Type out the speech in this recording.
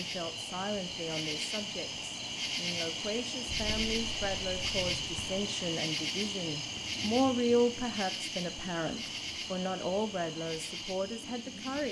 felt silently on these subjects. In loquacious families, Bradlaugh caused dissension and division, more real perhaps than apparent, for not all Bradlaugh's supporters had the courage